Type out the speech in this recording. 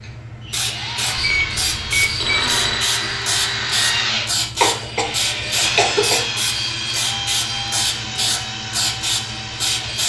(no speech)